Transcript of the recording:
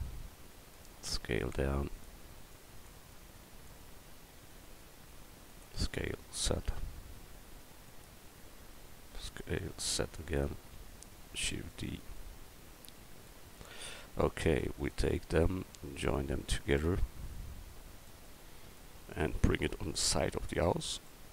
Scale down. Scale set. Scale set again. Shift D. Okay, we take them, join them together, and bring it on the side of the house.